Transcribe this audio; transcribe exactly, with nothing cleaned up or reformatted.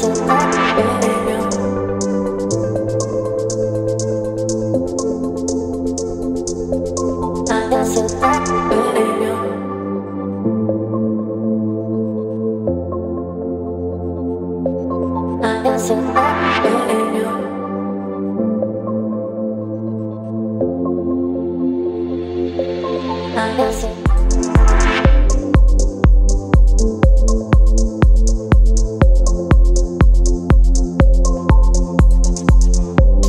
(no speech)